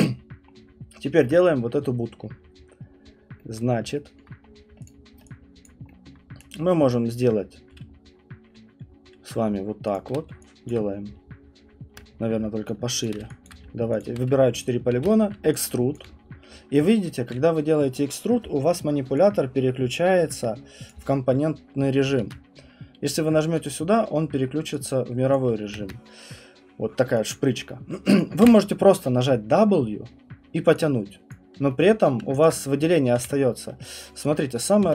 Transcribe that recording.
Теперь делаем вот эту будку. Значит, мы можем сделать с вами вот так вот. Делаем, наверное, только пошире. Давайте, выбираю 4 полигона, экструд. И видите, когда вы делаете экструд, у вас манипулятор переключается в компонентный режим. Если вы нажмете сюда, он переключится в мировой режим. Вот такая шпричка. Вы можете просто нажать W и потянуть. Но при этом у вас выделение остается. Смотрите, самое